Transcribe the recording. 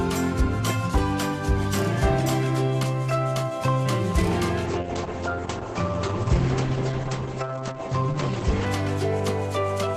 (no speech)